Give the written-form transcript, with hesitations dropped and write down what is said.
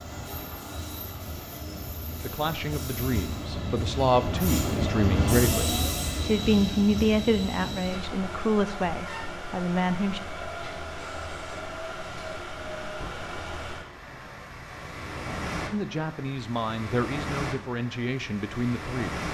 The clashing of the dreams, but the Slav too is dreaming gravely. She's been humiliated and outraged in the cruelest way by the man whom she... In the Japanese mind, there is no differentiation between the three.